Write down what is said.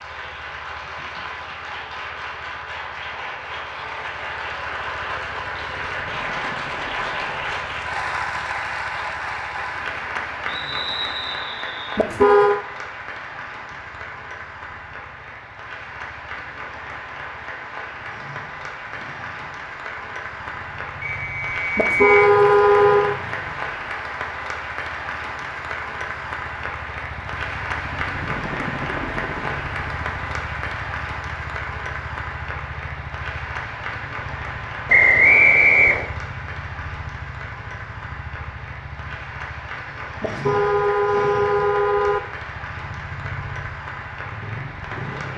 (no speech)